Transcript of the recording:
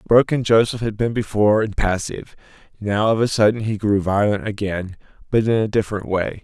Broken Joseph had been before and passive. Now of a sudden he grew violent again, but in a different way.